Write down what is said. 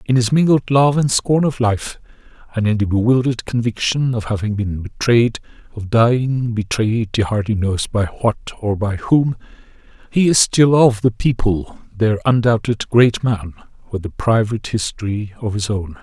in his mingled love and scorn of life, and in the bewildered conviction of having been betrayed, of dying betrayed he hardly knows by what or by whom, he is still of the people, their undoubted great man, with a private history of his own.